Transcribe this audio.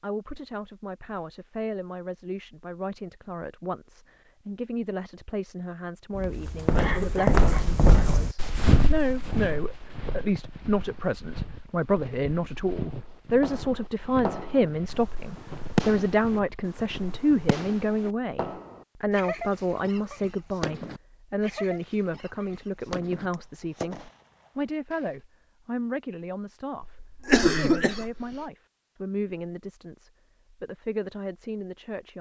I will put it out of my power to fail in my resolution by writing to Clara at once, and giving you the letter to place in her hands tomorrow evening, when I shall have left London for hours. No, at least not at present. My brother here, not at all. There is a sort of defiance of him in stopping. There is a downright concession to him in going away. And now, Basil, I must say good-bye, unless you're in the humour for coming to look at my new house this evening. My dear fellow, I am regularly on the staff. I am here every day of my life. We're moving in the distance, but the figure that I had seen in the churchyard